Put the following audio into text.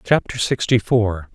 Chapter 64.